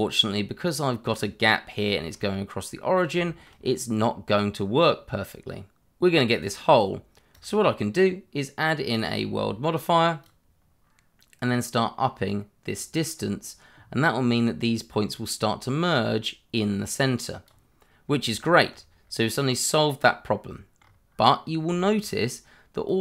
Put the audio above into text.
Unfortunately, because I've got a gap here and it's going across the origin, it's not going to work perfectly. We're going to get this hole. So what I can do is add in a world modifier and then start upping this distance. And that will mean that these points will start to merge in the center, which is great. So we've suddenly solved that problem. But you will notice that all